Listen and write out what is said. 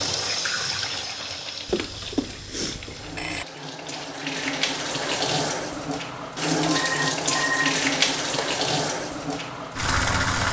(no speech)